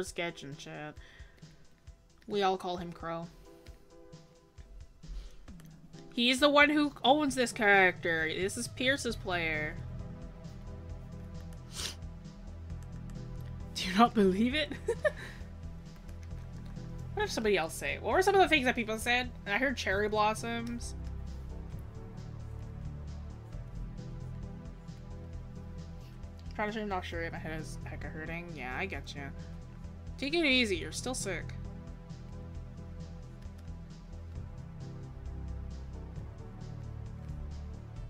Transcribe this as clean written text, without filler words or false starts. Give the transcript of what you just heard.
sketch and shit. We all call him Crow. He's the one who owns this character. This is Pierce's player. Do you not believe it? What did somebody else say? What were some of the things that people said? I heard cherry blossoms. I'm not sure if my head is hecka hurting. Yeah, I get you. Take it easy. You're still sick.